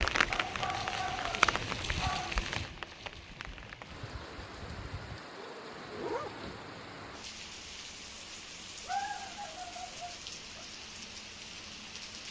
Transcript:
(no speech)